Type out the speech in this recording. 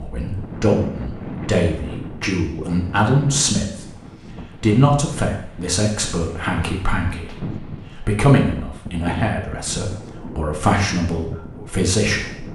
when Dalton, Davy, Jewell and Adam Smith did not affect this expert hanky-panky, becoming enough in a hairdresser or a fashionable physician